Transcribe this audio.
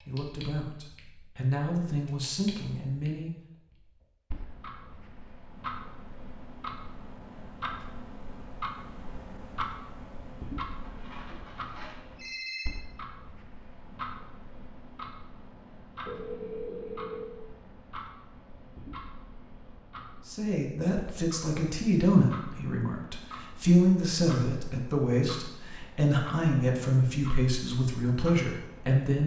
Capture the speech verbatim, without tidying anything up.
He looked about, and now the thing was sinking, and Minnie... Say, that fits like a tea, don't it? He remarked, feeling the set of it at the waist and eyeing it from a few paces with real pleasure. And then